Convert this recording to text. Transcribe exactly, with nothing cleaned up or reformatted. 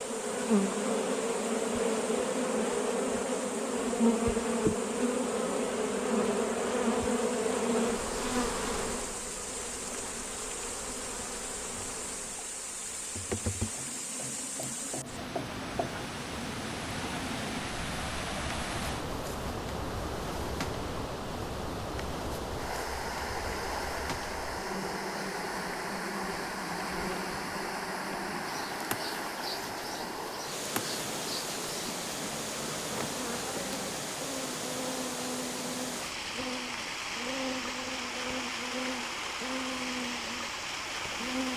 (no speech)